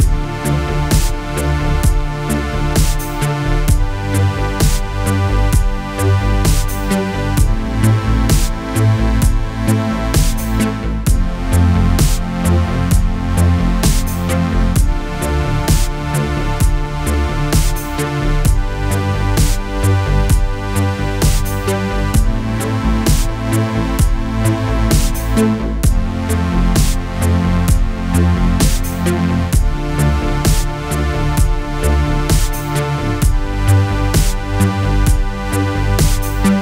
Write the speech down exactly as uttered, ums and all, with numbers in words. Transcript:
(no speech)